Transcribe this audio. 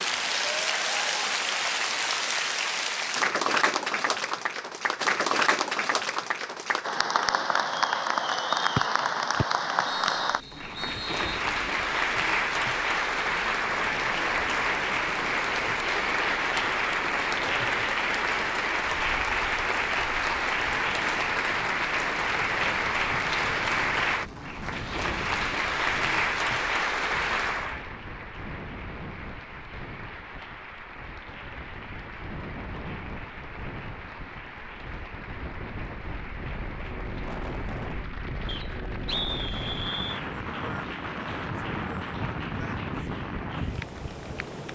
(no speech)